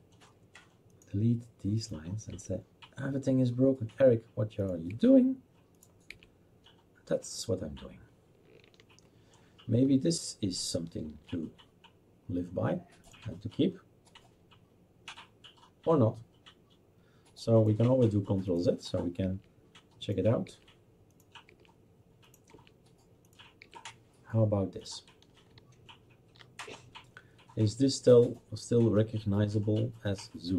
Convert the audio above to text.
delete these lines and say, everything is broken. Eric, what are you doing? That's what I'm doing. Maybe this is something to live by and to keep, or not. So we can always do Ctrl Z, so we can check it out. How about this? Is this still recognizable as Zoom?